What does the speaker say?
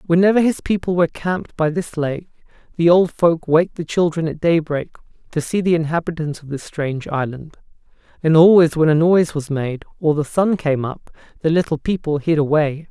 Whenever his people were camped by this lake, the old folk waked the children at daybreak to see the inhabitants of this strange island. And always when a noise was made, or the sun came up, the little people hid away